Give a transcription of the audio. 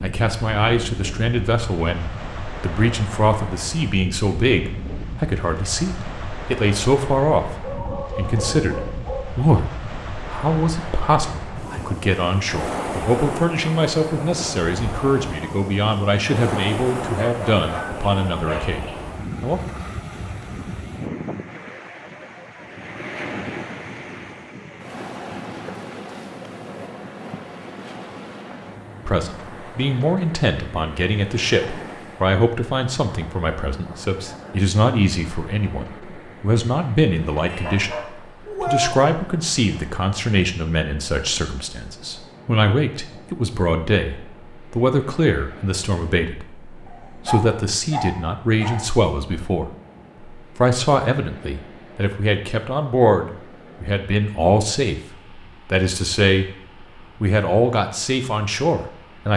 I cast my eyes to the stranded vessel when, the breach and froth of the sea being so big, I could hardly see it. It lay so far off, and considered, Lord, how was it possible I could get on shore? The hope of furnishing myself with necessaries encouraged me to go beyond what I should have been able to have done upon another occasion. Well, present, being more intent upon getting at the ship, where I hope to find something for my present subsistence. It is not easy for anyone who has not been in the like condition to describe or conceive the consternation of men in such circumstances. When I waked, it was broad day, the weather clear, and the storm abated, so that the sea did not rage and swell as before. For I saw evidently that if we had kept on board, we had been all safe. That is to say, we had all got safe on shore.